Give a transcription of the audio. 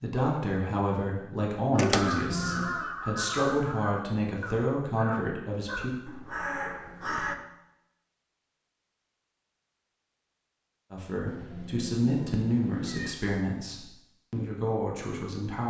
The doctor, however, like all enthusiasts, had struggled hard to make a thorough convert of his pupil. To submit to numerous experiments. The gorge, which was entirely